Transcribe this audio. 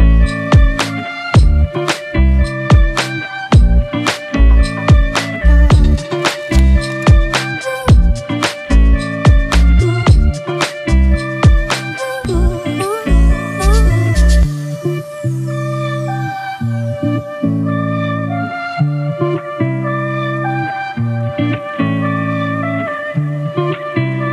(no speech)